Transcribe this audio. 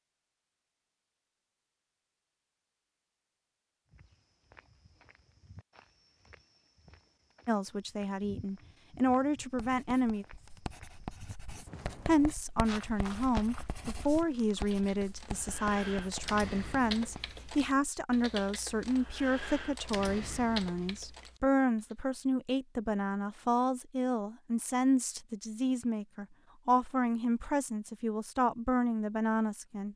Which they had eaten, in order to prevent enemies. Hence, on returning home, before he is readmitted to the society of his tribe and friends, he has to undergo certain purificatory ceremonies. Burns, the person who ate the banana, falls ill and sends to the disease maker, offering him presents if he will stop burning the banana skin.